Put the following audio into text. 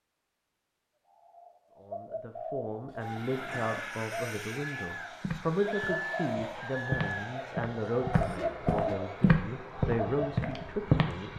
On the form and looked out of a little window, from which I could see the manse and the roadside, although dim, the rose-streaked tripping